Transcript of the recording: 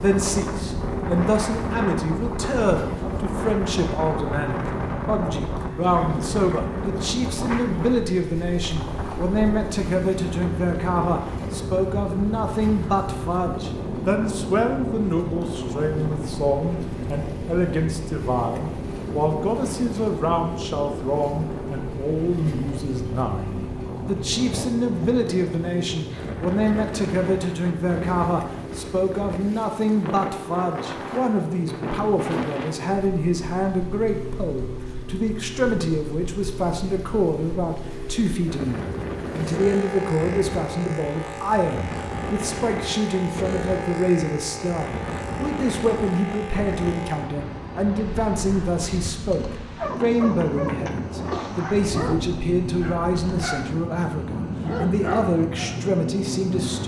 then cease, and thus in amity return to friendship automatic. Pudgy, round, sober, the chiefs and nobility of the nation, when they met together to drink their kava, spoke of nothing but fudge. Then swelled the noble strain with song, and elegance divine, while goddesses around shall throng, and all the muses nine. The chiefs and nobility of the nation, when they met together to drink their kava, spoke of nothing but fudge. One of these powerful brothers had in his hand a great pole, to the extremity of which was fastened a cord of about 2 feet in length, and to the end of the cord was fastened a ball of iron, with spikes shooting from it like the rays of a star. With this weapon he prepared to encounter, and advancing thus he spoke, rainbow in the heavens, the base of which appeared to rise in the center of Africa, and the other extremity seemed to